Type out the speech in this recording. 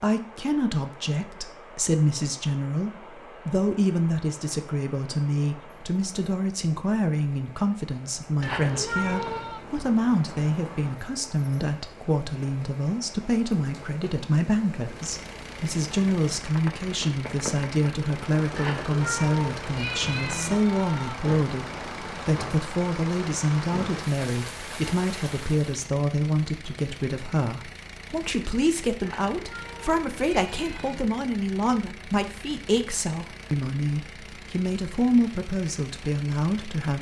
"I cannot object," said Mrs. General, "though even that is disagreeable to me, to Mr. Dorrit's inquiring in confidence of my friends here what amount they have been accustomed at quarterly intervals to pay to my credit at my banker's." Mrs. General's communication of this idea to her clerical and commissariat connection was so warmly applauded that but for the lady's undoubted merit it might have appeared as though they wanted to get rid of her. "Won't you please get them out? For I'm afraid I can't hold them on any longer. My feet ache so." Money. He made a formal proposal to be allowed to have